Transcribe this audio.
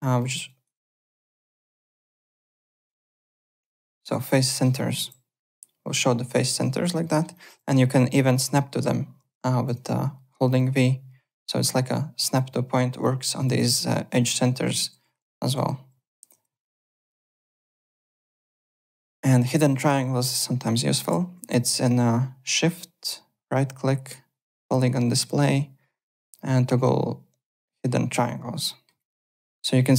So face centers will show the face centers like that, and you can even snap to them with holding V. So it's like a snap to point works on these edge centers as well. And hidden triangles is sometimes useful. It's in Shift, right click, polygon display, and toggle hidden triangles. So you can